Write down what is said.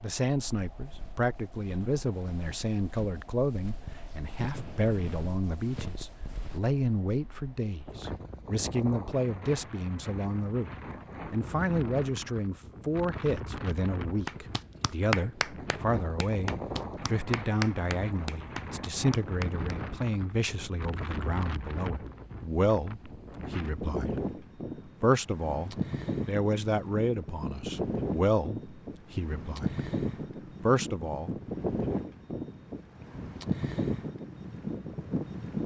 The sand snipers, practically invisible in their sand-colored clothing and half buried along the beaches, lay in wait for days, risking the play of dis beams along the route, and finally registering 4 hits within a week. The other, farther away, drifted down diagonally, its disintegrator ray playing viciously over the ground below it. "Well," he replied, "first of all, there was that raid upon us." "Well," he replied, "first of all,